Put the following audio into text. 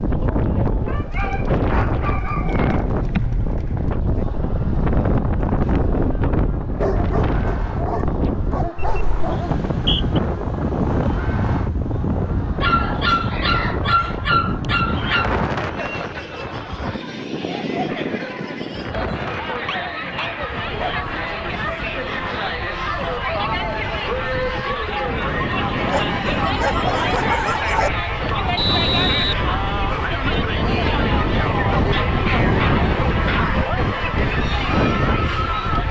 (no speech)